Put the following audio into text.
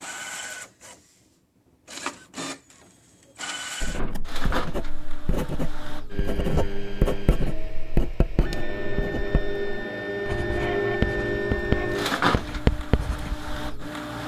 (no speech)